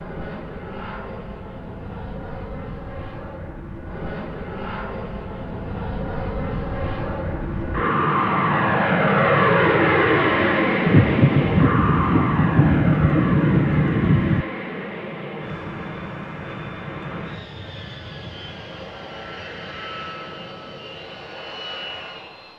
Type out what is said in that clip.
(no speech)